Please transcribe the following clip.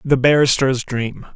The Barrister's Dream.